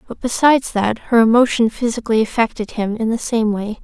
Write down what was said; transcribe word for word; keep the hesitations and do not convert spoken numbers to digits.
but besides that, her emotion physically affected him in the same way.